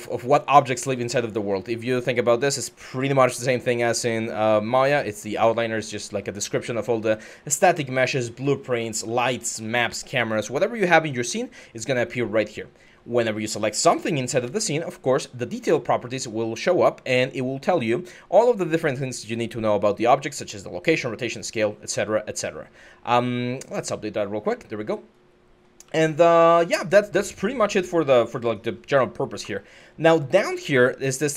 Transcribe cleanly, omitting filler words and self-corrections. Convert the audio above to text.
of what objects live inside of the world. If you think about this, it's pretty much the same thing as in Maya. It's the outliners, just like a description of all the static meshes, blueprints, lights, maps, cameras, whatever you have in your scene is going to appear right here. Whenever you select something inside of the scene, of course, the detail properties will show up and it will tell you all of the different things you need to know about the object, such as the location, rotation, scale, etc., etc. Let's update that real quick. There we go. And yeah, that's pretty much it for the general purpose here. Now down here is this